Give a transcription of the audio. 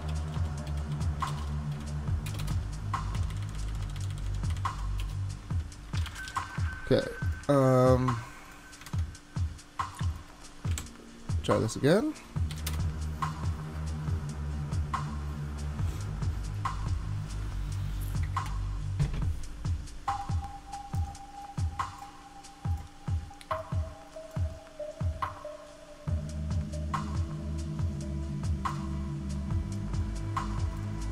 Okay. Try this again.